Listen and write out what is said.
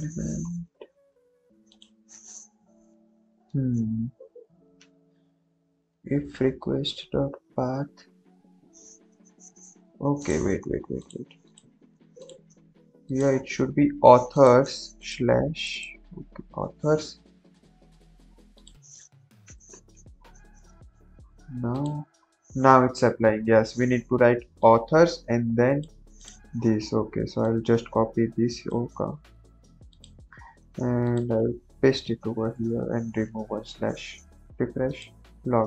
If request.path. Okay, wait. Yeah, it should be authors / authors. Now it's applying. Yes, we need to write authors and then this. Okay, so I'll just copy this and I'll paste it over here and remove / refresh log.